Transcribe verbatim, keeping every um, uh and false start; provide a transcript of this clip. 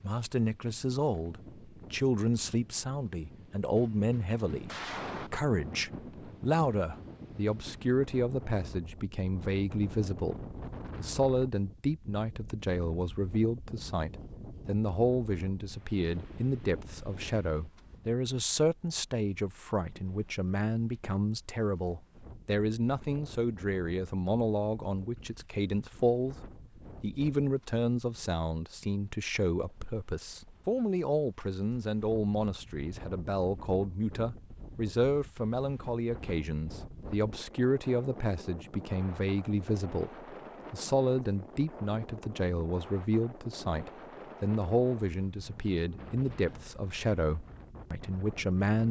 Master Nicholas is old. Children sleep soundly, and old men heavily. Courage! Louder!" The obscurity of the passage became vaguely visible. The solid and deep night of the jail was revealed to sight. Then the whole vision disappeared in the depths of shadow. There is a certain stage of fright in which a man becomes terrible. There is nothing so dreary as a monologue on which its cadence falls. The even returns of sound seem to show a purpose. Formerly all prisons and all monasteries had a bell called Muta, reserved for melancholy occasions. The obscurity of the passage became vaguely visible. The solid and deep night of the jail was revealed to sight. Then the whole vision disappeared in the depths of shadow, in which a man